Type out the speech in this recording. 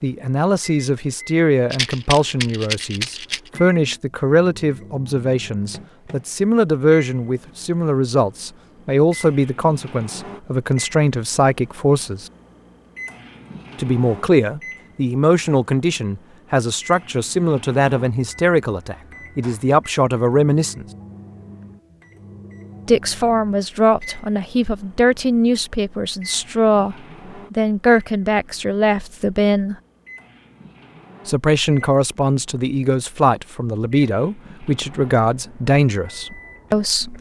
The analyses of hysteria and compulsion neuroses furnish the correlative observations that similar diversion with similar results may also be the consequence of a constraint of psychic forces. To be more clear, the emotional condition has a structure similar to that of an hysterical attack. It is the upshot of a reminiscence. Dick's form was dropped on a heap of dirty newspapers and straw. Then Gherkin Baxter left the bin. Suppression corresponds to the ego's flight from the libido, which it regards dangerous.